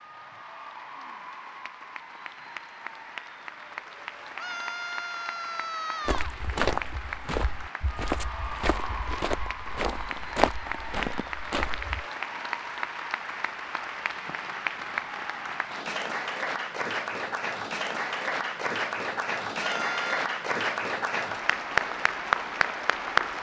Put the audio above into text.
(no speech)